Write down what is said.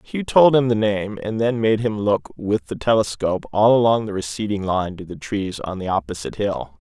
Hugh told him the name and then made him look with the telescope all along the receding line to the trees on the opposite hill.